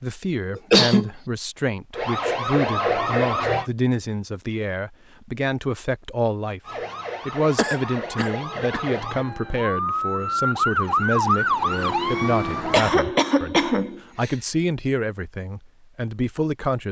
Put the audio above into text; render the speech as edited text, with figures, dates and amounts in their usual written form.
The fear and restraint which brooded amongst the denizens of the air began to affect all life. It was evident to me that he had come prepared for some sort of mesmeric or hypnotic battle. I could see and hear everything, and be fully conscious